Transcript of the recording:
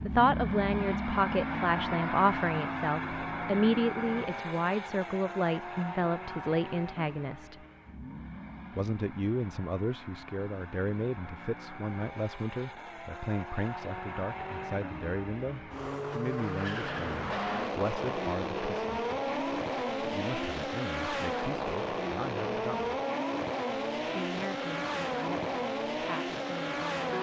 The thought of Lanyard's pocket flash-lamp offering itself, immediately its wide circle of light enveloped his late antagonist. "Wasn't it you and some others who scared our dairymaid into fits one night last winter by playing pranks after dark inside the dairy window? You made me learn this morning. Blessed are the peacemakers. You must have an enemy to make peace with, and I haven't got one." The American was unable to pass it.